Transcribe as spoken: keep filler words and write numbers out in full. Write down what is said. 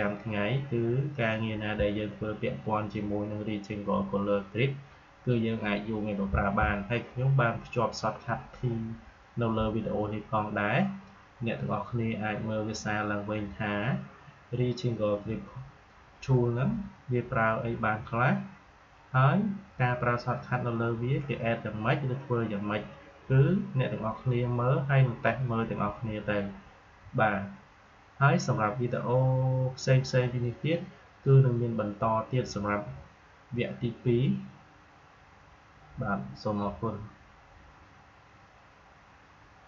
trăm ngày cứ ca như là đây dân vừa viện quan chỉ môi năng đi trên gọi con lơ clip cứ dân ai dùng ngày đọc ra bàn hay những bàn job shortcut thì nâu lơ video thì còn đá nhận gọi khi ai mơ với xa là bên thá đi trên gọi clip chua lắm vì prao ấy bàn class hỏi ca prao shortcut nâu lơ viết thì add the mic được vừa giảm mic cứ nhận gọi khi mơ hay một tay mơ thì gọi khi tên bà hãy sầm rạp video xem xem video tiết cứ đừng nên bẩn to tiết sầm rạp viện tí phí bạn số một phần